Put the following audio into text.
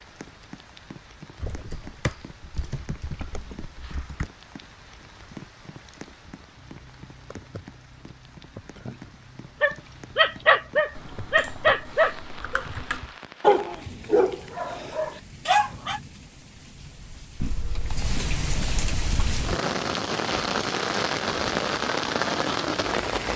(no speech)